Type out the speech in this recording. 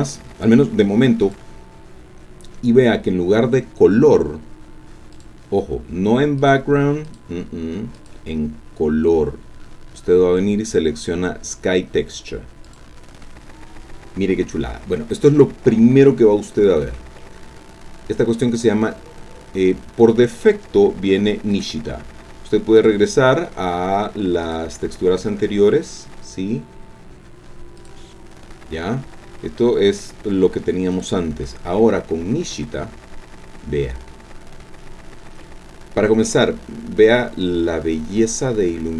al menos de momento, y vea que en lugar de color, ojo, no en background, en color, usted va a venir y selecciona Sky Texture. Mire qué chulada. Bueno, esto es lo primero que va usted a ver. Esta cuestión que se llama, por defecto viene Nishita. Usted puede regresar a las texturas anteriores, ¿sí? Ya, esto es lo que teníamos antes. Ahora con Nishita, vea. Para comenzar, vea la belleza de iluminación.